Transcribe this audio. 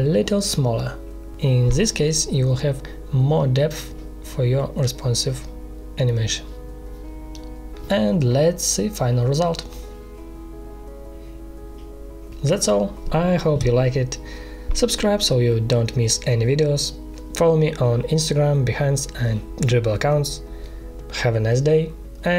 a little smaller. In this case, you will have more depth for your responsive animation. And let's see final result. That's all. I hope you like it. Subscribe so you don't miss any videos. Follow me on Instagram, Behance and Dribbble accounts. Have a nice day.